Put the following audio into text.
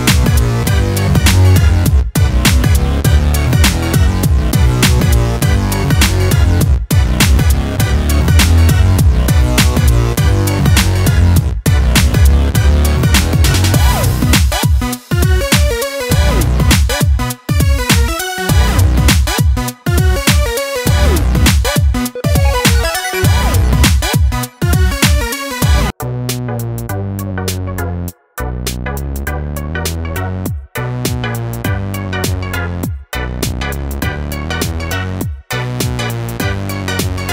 (no speech)